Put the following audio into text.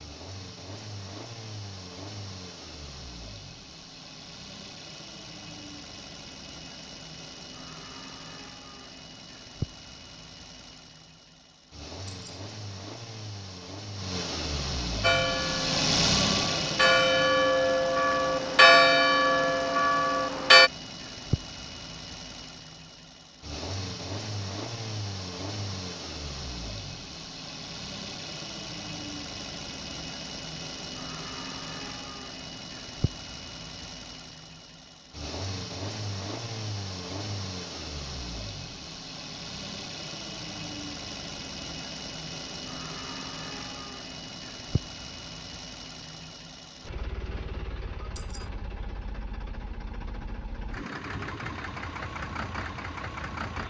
(no speech)